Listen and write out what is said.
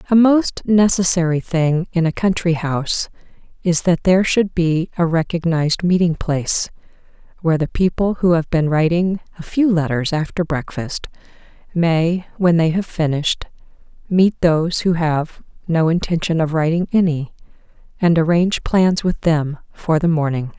A most necessary thing in a country house is that there should be a recognized meeting place where the people who have been writing a few letters after breakfast may, when they have finished, meet those who have no intention of writing any and arrange plans with them for the morning.